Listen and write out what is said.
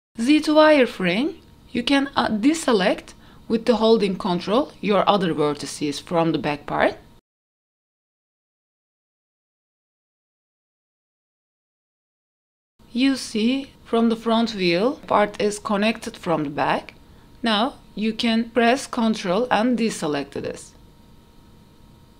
Z to wireframe, you can deselect with the holding control your other vertices from the back part. You see from the front wheel part is connected from the back. Now you can press Ctrl and deselect this.